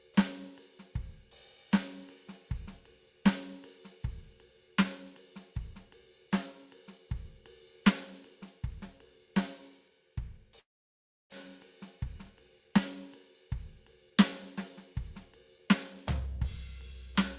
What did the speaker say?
(no speech)